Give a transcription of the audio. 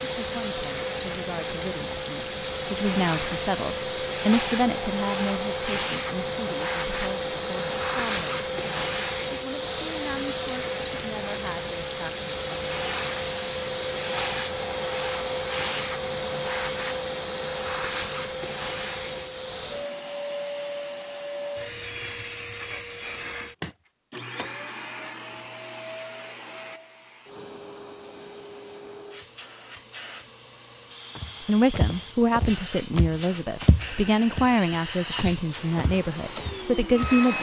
His one point, his regard to Lydia's peace, which was now to be settled, and Mr. Bennet could have no hesitation in acceding to the proposal for her "promenade" with him, was one of the few numbskulls that never had their stockings on. And Wickham, who happened to sit near Elizabeth, began inquiring after his acquaintance in that neighbourhood, with a good humoured